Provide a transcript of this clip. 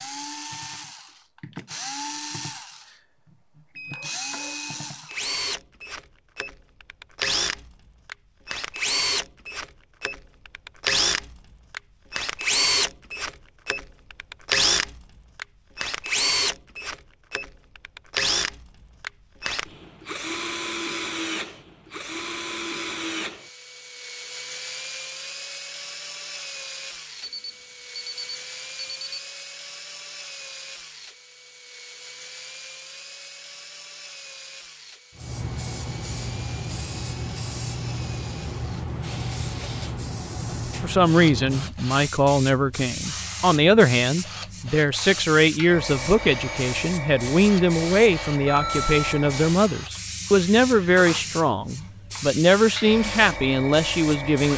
For some reason, my call never came. On the other hand, their 6 or 8 years of book education had weaned them away from the occupation of their mothers. She was never very strong, but never seemed happy unless she was giving